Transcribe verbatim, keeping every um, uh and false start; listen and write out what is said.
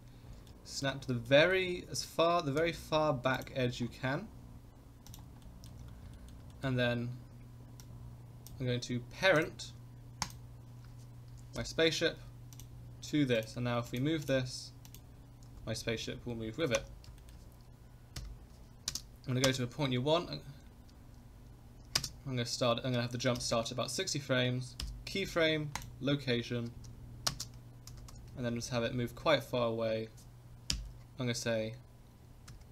Snap to the very, as far, the very far back edge you can. And then I'm going to parent my spaceship to this. And now if we move this, my spaceship will move with it. I'm going to go to a point you want. I'm going to start. I'm going to have the jump start at about sixty frames. Keyframe, location, and then just have it move quite far away. I'm going to say